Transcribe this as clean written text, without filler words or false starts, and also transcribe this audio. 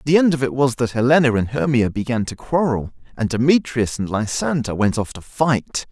The end of it was that Helena and Hermia began to quarrel, and Demetrius and Lysander went off to fight.